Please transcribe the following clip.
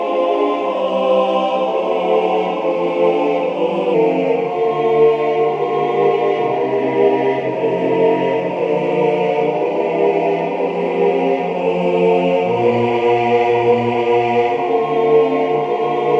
(no speech)